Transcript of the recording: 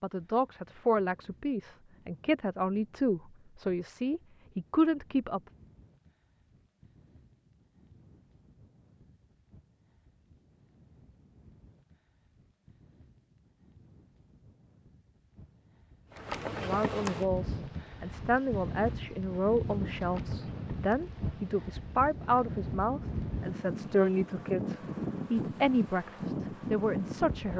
but the dogs had 4 legs apiece, and Kit had only 2, so you see, he couldn't keep up. Around on the walls and standing on edge in a row on the shelves. Then he took his pipe out of his mouth and said sternly to Kit, "Eat any breakfast." They were in such a hurry.